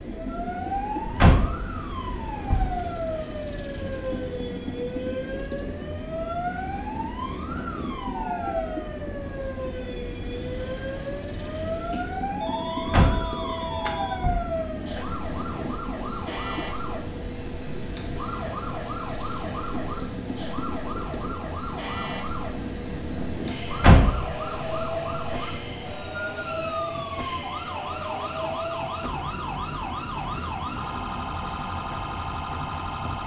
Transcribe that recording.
(no speech)